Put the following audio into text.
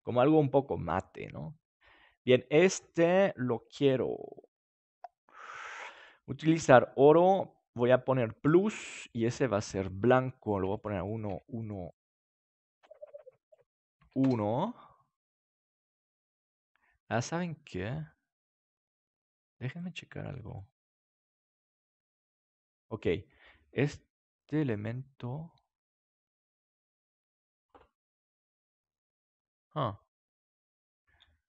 como algo un poco mate, ¿no? Bien, lo quiero utilizar oro. Voy a poner plus y ese va a ser blanco. Lo voy a poner a 1, 1, 1. Ah, ¿saben qué? Déjenme checar algo. Ok, este elemento...